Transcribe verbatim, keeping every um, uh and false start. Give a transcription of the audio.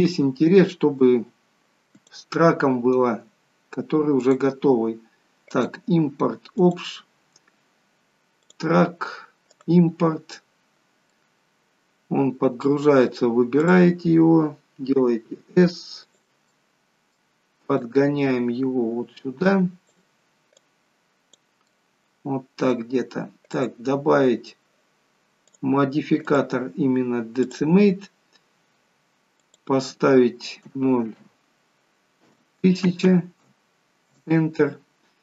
есть интерес, чтобы с траком было, который уже готовый. Так, импорт опс, трак, импорт. Он подгружается, выбираете его, делаете S, подгоняем его вот сюда. Вот так где-то. Так, добавить модификатор именно Decimate. Поставить ноль тысяча. Enter.